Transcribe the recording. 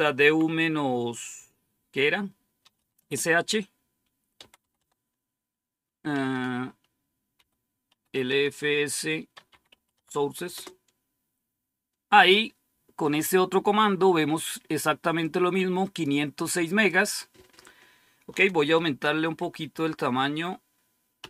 du menos, ¿qué era? SH. LFS sources. Ahí con este otro comando vemos exactamente lo mismo, 506 megas. Ok, voy a aumentarle un poquito el tamaño